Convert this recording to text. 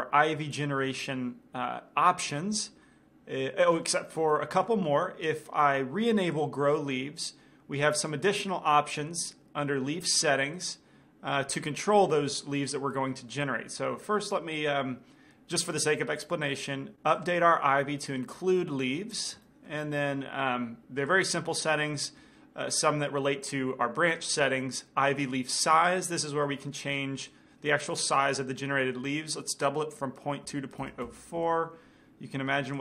IV generation options, except for a couple more. If I re-enable Grow Leaves, we have some additional options under leaf settings to control those leaves that we're going to generate. So first let me, just for the sake of explanation, update our Ivy to include leaves. And then they're very simple settings, some that relate to our branch settings. Ivy leaf size, this is where we can change the actual size of the generated leaves. Let's double it from 0.2 to 0.04. You can imagine